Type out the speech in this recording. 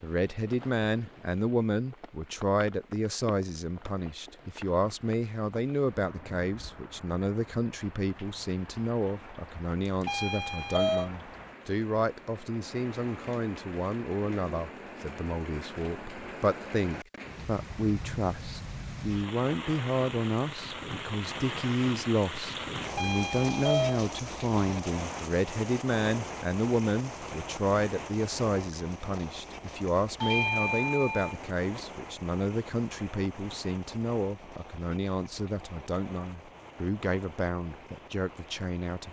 The red-headed man and the woman were tried at the assizes and punished. If you ask me how they knew about the caves, which none of the country people seem to know of, I can only answer that I don't know. Do right often seems unkind to one or another, said the Mouldiestwarp. But think, but we trust. You won't be hard on us, because Dickie is lost, and we don't know how to find him. The red-headed man and the woman were tried at the assizes and punished. If you ask me how they knew about the caves, which none of the country people seem to know of, I can only answer that I don't know. Who gave a bound that jerked the chain out of